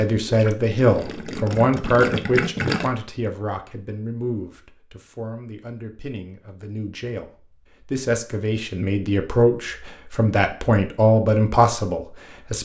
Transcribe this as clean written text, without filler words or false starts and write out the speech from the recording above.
either side of the hill, from one part of which a quantity of rock had been removed to form the underpinning of the new jail. This excavation made the approach from that point all but impossible, especially